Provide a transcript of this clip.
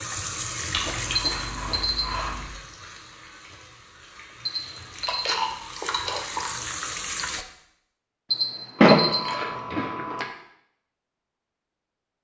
(no speech)